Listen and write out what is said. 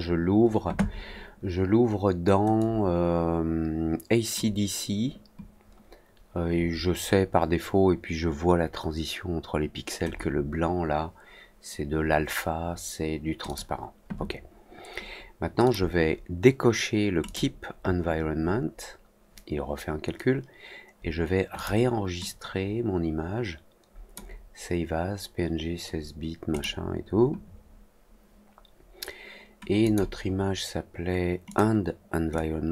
Je l'ouvre dans AC/DC et je sais par défaut, et puis je vois la transition entre les pixels, que le blanc là c'est de l'alpha, c'est du transparent. Ok. Maintenant je vais décocher le Keep Environment, il refait un calcul, et je vais réenregistrer mon image, Save As, PNG, 16 bits, machin et tout. Et notre image s'appelait And Environment.